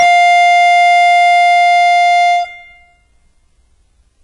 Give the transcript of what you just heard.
(no speech)